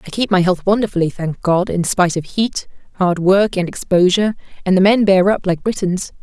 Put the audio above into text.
I keep my health wonderfully, thank God, in spite of heat, hard work and exposure, and the men bear up like Britons.